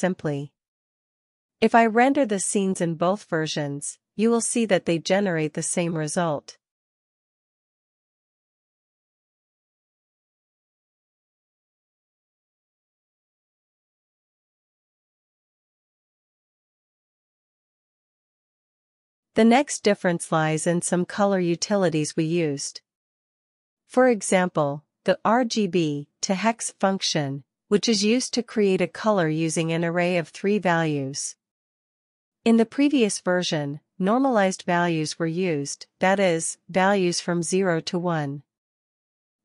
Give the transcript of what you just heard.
simply. If I render the scenes in both versions, you will see that they generate the same result. The next difference lies in some color utilities we used. For example, the RGB to hex function, which is used to create a color using an array of 3 values. In the previous version, normalized values were used, that is, values from 0 to 1.